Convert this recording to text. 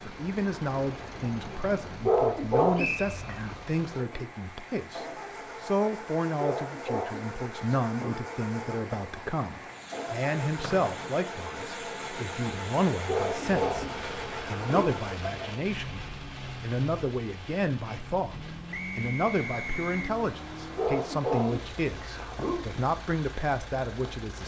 For even as knowledge of things present imports no necessity into things that are taking place, so foreknowledge of the future imports none into things that are about to come. Man himself, likewise, is viewed in one way by sense, in another by imagination, in another way again by thought, in another by pure intelligence, hates something which is, does not bring to pass that of which it is the